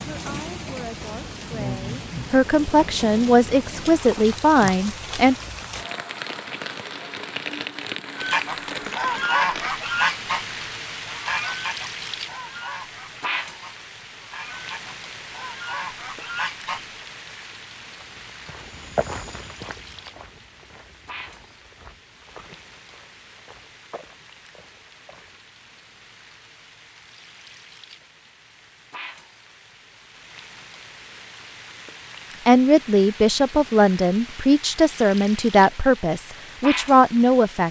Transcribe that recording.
Her eyes were a dark gray. Her complexion was exquisitely fine, and Ridley, Bishop of London, preached a sermon to that purpose, which wrought no effect.